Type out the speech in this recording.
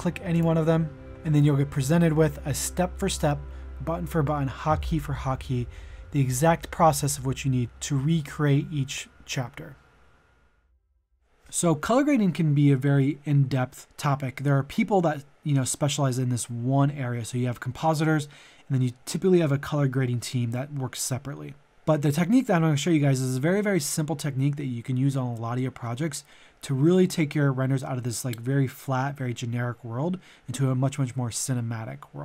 click any one of them, and then you'll get presented with a step-for-step, button-for-button, hotkey for hotkey, the exact process of what you need to recreate each chapter. So color grading can be a very in-depth topic. There are people that specialize in this one area. So you have compositors, and then you typically have a color grading team that works separately. But the technique that I'm going to show you guys is a very, very simple technique that you can use on a lot of your projects to really take your renders out of this very flat, very generic world into a much, much more cinematic world.